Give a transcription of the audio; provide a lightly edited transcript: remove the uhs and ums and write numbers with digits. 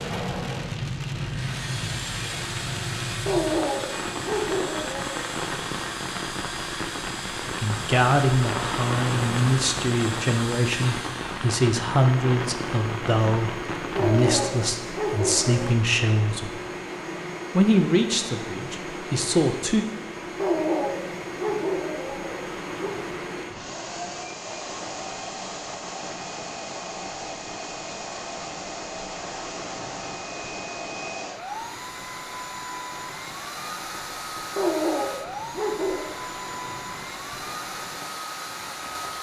Guarding that high mystery of generation, he sees hundreds of dull, listless and sleeping shells. When he reached the bridge, he saw two